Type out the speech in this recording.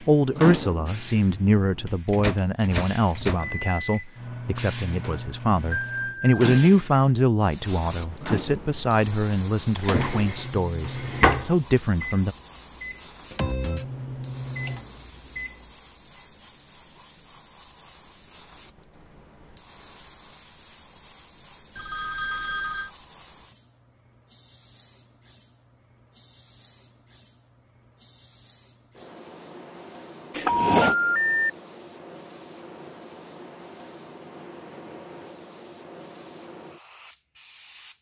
Old Ursela seemed nearer to the boy than anyone else about the castle, excepting it was his father, and it was a new-found delight to Otto to sit beside her and listen to her quaint stories, so different from the